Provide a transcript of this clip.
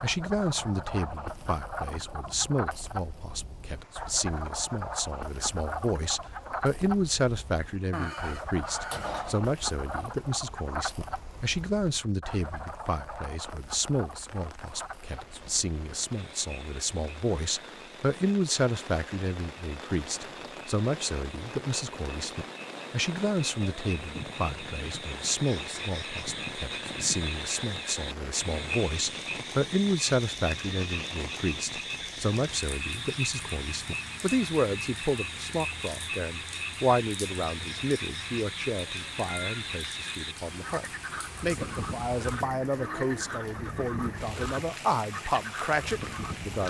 As she glanced from the table to the fireplace, where the smallest of all possible kettles was singing a small song in a small voice, her inward satisfaction evidently increased, so much so indeed that Mrs. Corley smiled. As she glanced from the table to the fireplace, where the smallest of all possible kettles was singing a small song in a small voice, her inward satisfaction evidently increased, so much so indeed that Mrs. Corley smiled. As she glanced from the table to the fireplace, where the smallest of all possible kettles was singing a small song in a small voice, her inward satisfaction evidently increased, so much so indeed that Mrs. Corley smiled. With these words he pulled up the smock-frock and, winding it around his middle, drew a chair to the fire and placed his feet upon the hearth. "Make up the fires and buy another coal scuttle before you've got another. I'd pump Cratchit," the dark